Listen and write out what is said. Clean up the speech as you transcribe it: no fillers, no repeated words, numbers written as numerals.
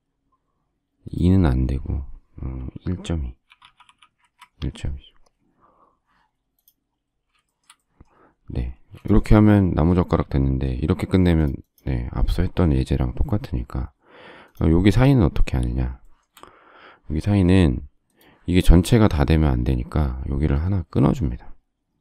2는 안 되고 1.2. 1.2. 네, 이렇게 하면 나무젓가락 됐는데, 이렇게 끝내면 네, 앞서 했던 예제랑 똑같으니까 여기 사이는 어떻게 하느냐. 여기 사이는 이게 전체가 다 되면 안 되니까 여기를 하나 끊어줍니다.